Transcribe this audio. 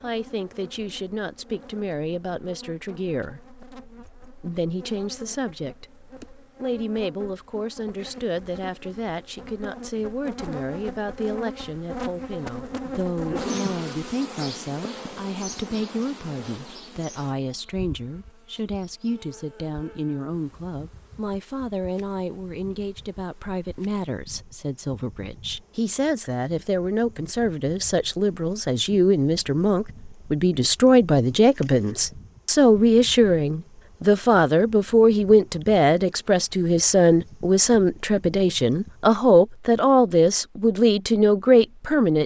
"I think that you should not speak to Mary about Mr. Tregear." Then he changed the subject. Lady Mabel of course understood that after that she could not say a word to Mary about the election at Polpenno. "Though now I bethink myself, I have to beg your pardon, that I, a stranger, should ask you to sit down in your own club." "My father and I were engaged about private matters," said Silverbridge. "He says that if there were no Conservatives, such Liberals as you and Mr. Monk would be destroyed by the Jacobins." So reassuring! The father, before he went to bed, expressed to his son, with some trepidation, a hope that all this would lead to no great permanent